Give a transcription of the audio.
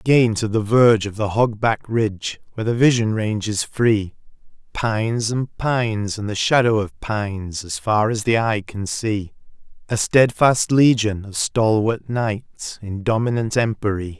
Gain to the verge of the hogback ridge, where the vision range is free. Pines and the shadow of pines as far as the eye can see. A steadfast legion of stalwart knights in dominant empery.